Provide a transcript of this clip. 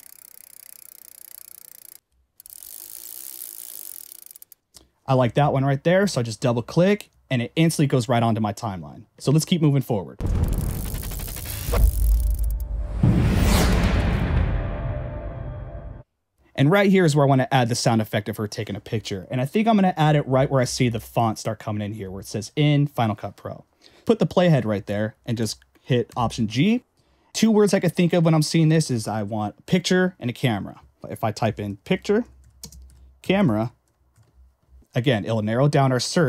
I like that one right there, so I just double click and it instantly goes right onto my timeline. So let's keep moving forward. And right here is where I want to add the sound effect of her taking a picture. And I think I'm going to add it right where I see the font start coming in here, where it says in Final Cut Pro. Put the playhead right there and just hit Option G. 2 words I could think of when I'm seeing this is I want a picture and a camera. If I type in picture, camera, again, it'll narrow down our search.